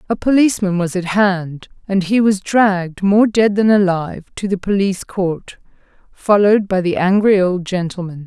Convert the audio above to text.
A policeman was at hand, and he was dragged, more dead than alive, to the police court, followed by the angry old gentleman.